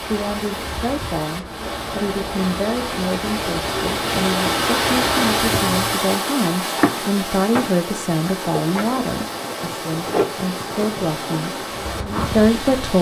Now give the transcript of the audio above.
He wandered so far that he became very tired and thirsty, and he was just making up his mind to go home when he thought he heard the sound of falling water, asleep and still blushing. Fairyfoot told